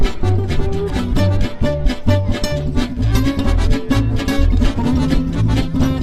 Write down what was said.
(no speech)